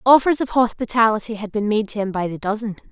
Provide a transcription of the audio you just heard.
Offers of hospitality had been made to him by the dozen.